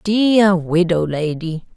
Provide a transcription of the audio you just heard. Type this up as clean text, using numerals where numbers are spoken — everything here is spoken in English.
Dear widow lady,